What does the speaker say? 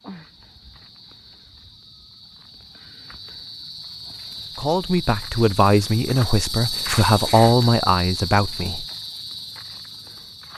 Called me back to advise me in a whisper to have all my eyes about me.